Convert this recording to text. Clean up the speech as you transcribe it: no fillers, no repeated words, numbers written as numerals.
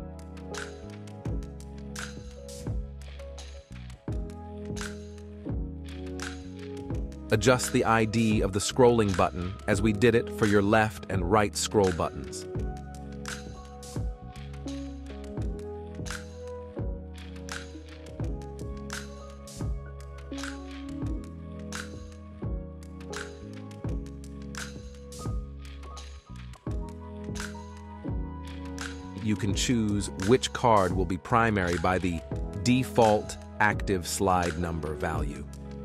Adjust the ID of the scrolling button as we did it for your left and right scroll buttons. You can choose which card will be primary by the default active slide number value.